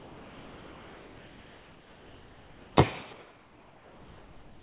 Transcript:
(no speech)